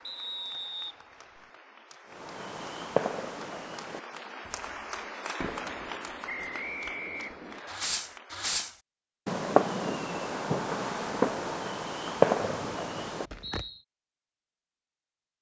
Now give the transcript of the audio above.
(no speech)